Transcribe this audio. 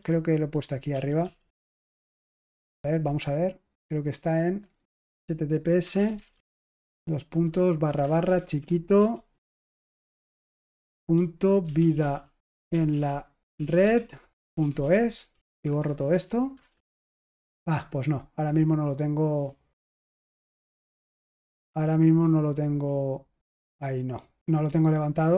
creo que lo he puesto aquí arriba. A ver, vamos a ver. Creo que está en https // chiquito.vidaenlared.es y borro todo esto. Ah, pues no, ahora mismo no lo tengo. Ahora mismo no lo tengo ahí, no lo tengo levantado.